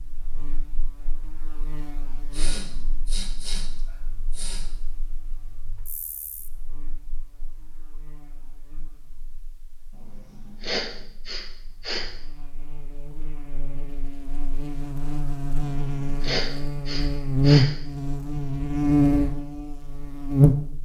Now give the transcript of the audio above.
(no speech)